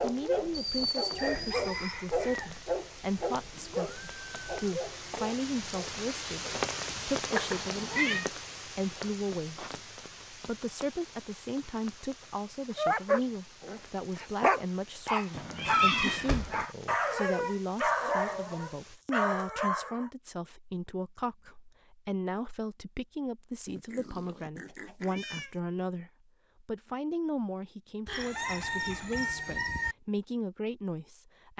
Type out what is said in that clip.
Immediately the princess turned herself into a serpent, and fought the scorpion, who, finding himself worsted, took the shape of an eagle, and flew away. But the serpent at the same time took also the shape of an eagle, that was black and much stronger, and pursued them, so that we lost sight of them both. The eagle now transformed itself into a cock, and now fell to picking up the seeds of the pomegranate, one after another. But finding no more, he came towards us with his wings spread, making a great noise,